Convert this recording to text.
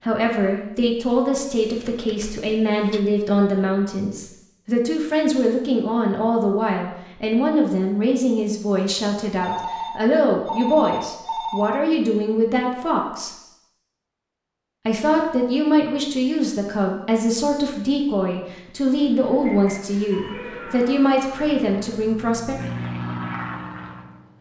However, they told the state of the case to a man who lived on the mountains. The two friends were looking on all the while, and one of them, raising his voice, shouted out, "Hello, you boys! What are you doing with that fox? I thought that you might wish to use the cub as a sort of decoy to lead the old ones to you, that you might pray them to bring prosperity."